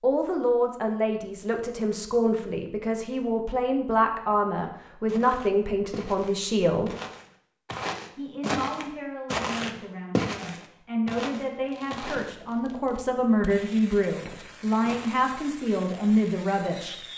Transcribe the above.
All the lords and ladies looked at him scornfully because he wore plain black armor with nothing painted upon his shield. He involuntarily glanced around the room and noted that they had perched on the corpse of a murdered Hebrew, lying half concealed amid the rubbish.